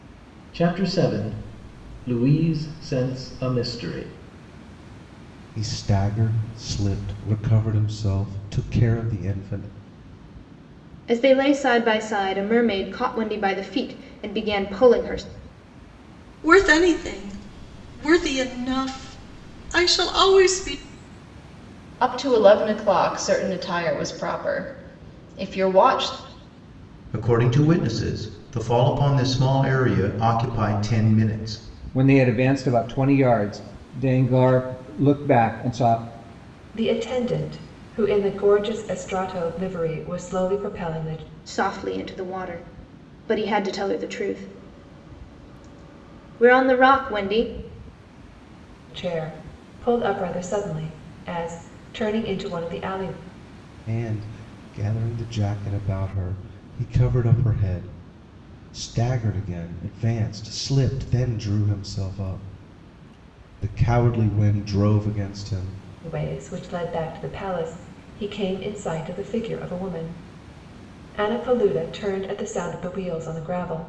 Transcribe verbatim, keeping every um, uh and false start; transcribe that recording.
Chapter seven. Louise Scents a Mystery. He staggered, slipped, recovered himself, took care of the infant. As they lay side by side, a mermaid caught Wendy by the feet and began pulling her. Worth anything. Worthy enough. I shall always be... Up to eleven o'clock, certain attire was proper. If you're watched... According to witnesses, the fall upon this small area occupied ten minutes. When they had advanced about twenty yards, Danglars looked back and saw the attendant, who in the gorgeous Estrato livery was slowly propelling the softly into the water. But he had to tell her the truth. We're on the rock, Wendy. Chair pulled up rather suddenly, as, turning into one of the alleyways, and, gathering the jacket about her, he covered up her head, staggered again, advanced, slipped, then drew himself up. The cowardly wind drove against him. The ways which led back to the palace, he came in sight of the figure of a woman. Anna Paluda turned at the sound of the wheels on the gravel.